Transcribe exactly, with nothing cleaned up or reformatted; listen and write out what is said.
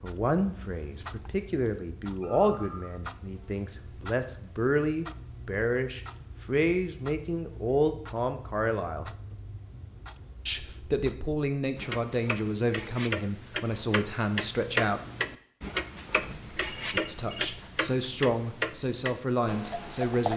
For one phrase, particularly do all good men, methinks, less burly, bearish, phrase-making old Tom Carlyle. That the appalling nature of our danger was overcoming him when I saw his hand stretch out. Its touch, so strong, so self-reliant, so resolute.